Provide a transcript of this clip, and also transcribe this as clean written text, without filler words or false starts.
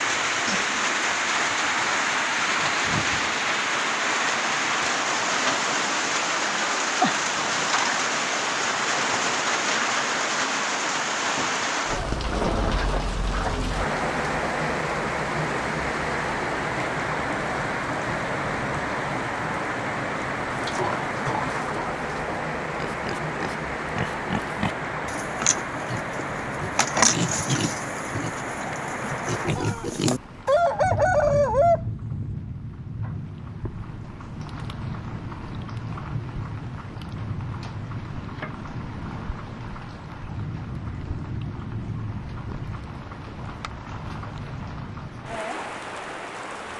(no speech)